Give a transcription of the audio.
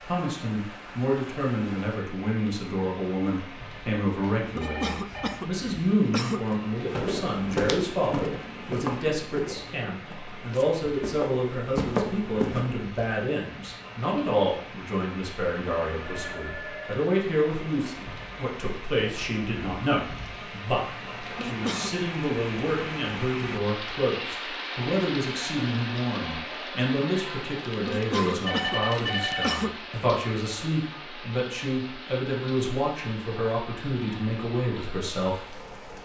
Humiston, more determined than ever to win this adorable woman, came over regularly. Mrs. Moon informed me that her son, Jerry's father, was a desperate scamp, and also that several of her husband's people had come to bad ends. "Not at all," rejoined Miss Berengaria briskly. "Better wait here with Lucy." What took place she did not know, but she was sitting below working and heard the door close. The weather was exceedingly warm, and on this particular day there was not a cloud in the sky. I thought she was asleep, but she evidently was watching for her opportunity to make away with herself.